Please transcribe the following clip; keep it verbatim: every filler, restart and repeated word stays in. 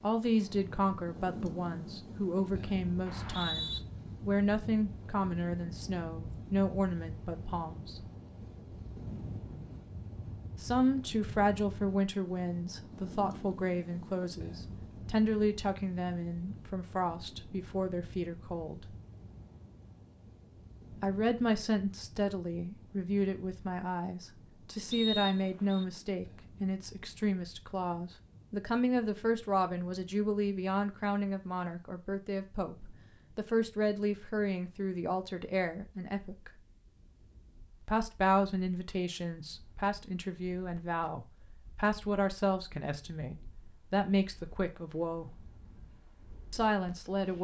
All these did conquer but the ones Who overcame most times Wear nothing commoner than snow, No ornament but palms. Some, too fragile for winter winds, The thoughtful grave encloses, Tenderly tucking them in From frost, before their feet are cold. I read my sentence steadily, Reviewed it with my eyes, To see that I made no mistake In its extremest clause. The coming of the first robin was a jubilee beyond crowning of monarch or birthday of pope, the first red leaf hurrying through the altered air, an epoch. Past bows and invitations, past interview and vow, past what ourselves can estimate, that makes the quick of woe. Silence led away